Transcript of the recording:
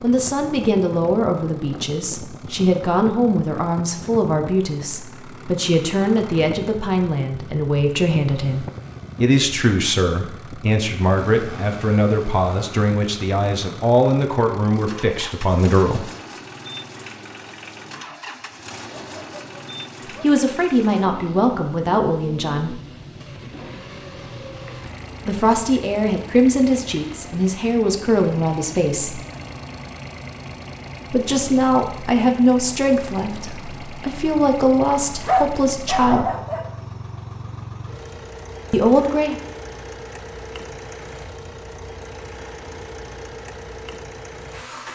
When the sun began to lower over the beeches, she had gone home with her arms full of arbutus, but she had turned at the edge of the pine land and waved her hand at him. "It is true, sir," answered Margaret, after another pause, during which the eyes of all in the courtroom were fixed upon the girl. He was afraid he might not be welcome without William John. The frosty air had crimsoned his cheeks, and his hair was curling round his face. "But just now I have no strength left. I feel like a lost, helpless child." The old gray